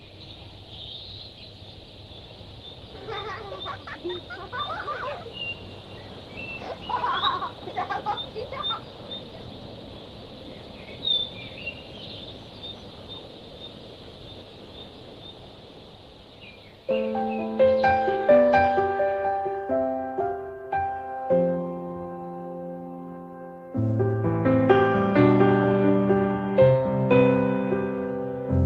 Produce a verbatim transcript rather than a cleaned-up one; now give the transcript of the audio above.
(no speech)